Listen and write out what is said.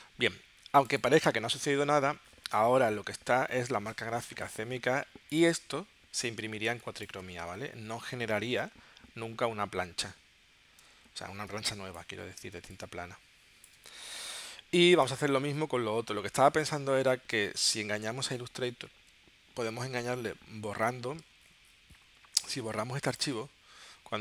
Bien, aunque parezca que no ha sucedido nada, ahora lo que está es la marca gráfica CMYK y esto se imprimiría en cuatricromía, ¿vale? No generaría nunca una plancha. O sea, una plancha nueva, quiero decir, de tinta plana. Y vamos a hacer lo mismo con lo otro. Lo que estaba pensando era que si engañamos a Illustrator, podemos engañarle borrando. Si borramos este archivo,